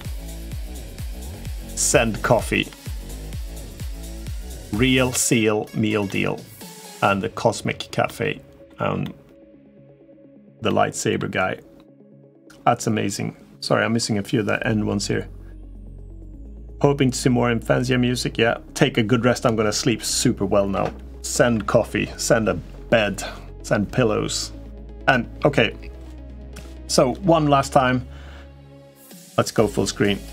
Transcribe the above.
Send coffee. Real Seal meal deal. And the Cosmic Cafe. And the lightsaber guy. That's amazing. Sorry, I'm missing a few of the end ones here. Hoping to see more Infanzia music. Yeah, take a good rest. I'm gonna sleep super well now. Send coffee. Send a bed. Send pillows. And okay. So one last time. Let's go full screen.